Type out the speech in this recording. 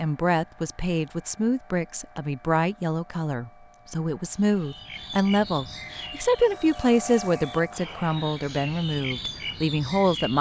and breadth was paved with smooth bricks of a bright yellow color. So it was smooth and level, except in a few places where the bricks had crumbled or been removed, leaving holes that